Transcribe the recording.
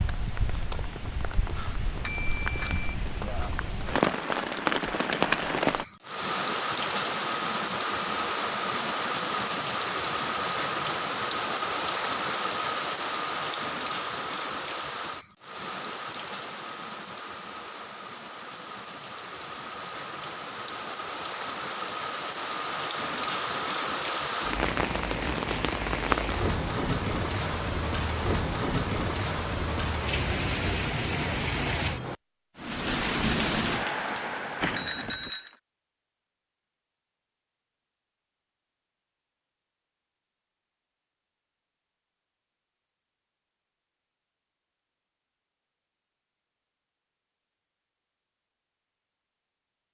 (no speech)